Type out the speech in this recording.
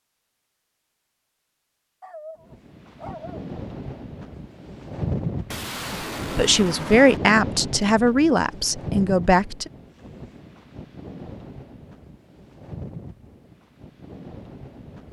But she was very apt to have a relapse and go back to